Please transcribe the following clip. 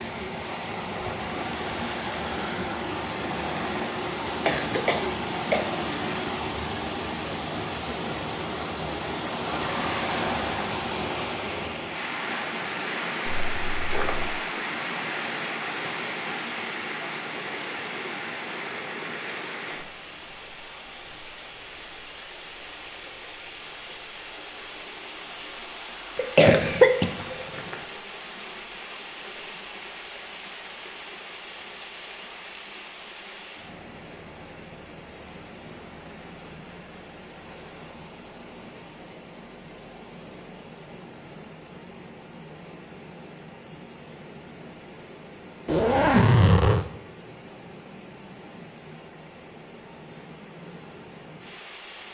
(no speech)